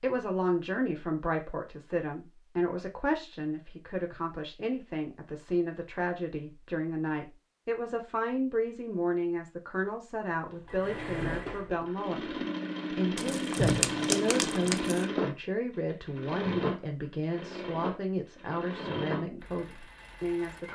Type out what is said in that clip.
It was a long journey from Bryport to Sidham, and it was a question if he could accomplish anything at the scene of the tragedy during the night. It was a fine breezy morning as the Colonel set out with Billy Traynor for Belmullet. In 10 seconds, the nose cone turned from cherry red to white heat and began sloughing its outer ceramic coating as the